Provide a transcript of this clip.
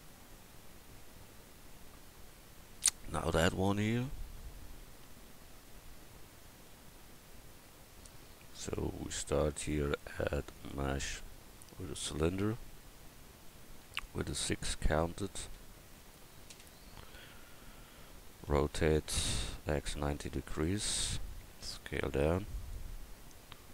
Now that one here. So we start here at mesh with a cylinder with a 6 counted. Rotate x 90 degrees. Scale down.